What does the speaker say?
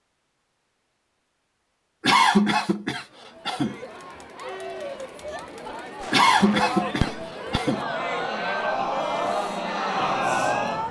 (no speech)